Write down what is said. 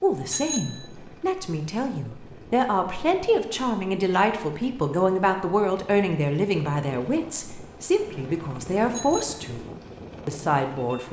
All the same, let me tell you, there are plenty of charming and delightful people going about the world earning their living by their wits, simply because they are forced to. The sideboard, for